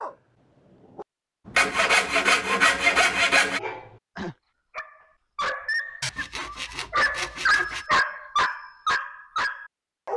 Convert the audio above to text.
(no speech)